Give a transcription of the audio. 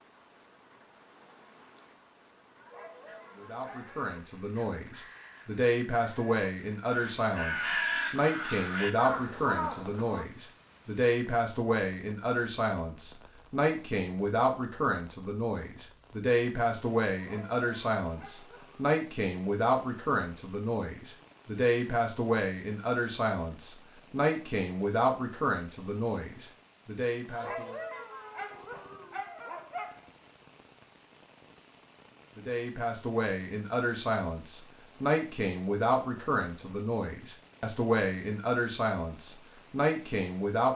Without recurrence of the noise, the day passed away in utter silence. Night came without recurrence of the noise. The day passed away in utter silence. Night came without recurrence of the noise. The day passed away in utter silence. Night came without recurrence of the noise. The day passed away in utter silence. Night came without recurrence of the noise. The day passed away. The day passed away in utter silence. Night came without recurrence of the noise. Passed away in utter silence. Night came without